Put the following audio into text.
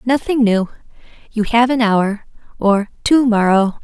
Nothing new. You have an hour, or tomorrow.